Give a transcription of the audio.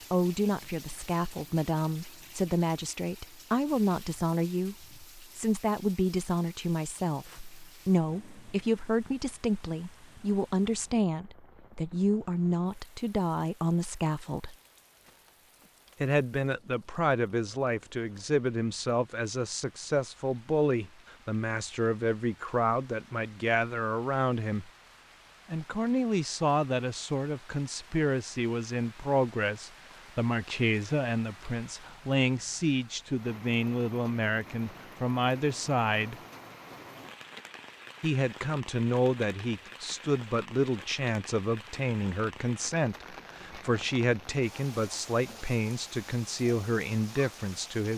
"Oh, do not fear the scaffold, madame," said the magistrate. "I will not dishonor you, since that would be dishonor to myself. No, if you have heard me distinctly, you will understand that you are not to die on the scaffold." It had been the pride of his life to exhibit himself as a successful bully, the master of every crowd that might gather around him. And Cornélie saw that a sort of conspiracy was in progress, the Marchesa and the Prince laying siege to the vain little American from either side. He had come to know that he stood but little chance of obtaining her consent, for she had taken but slight pains to conceal her indifference to his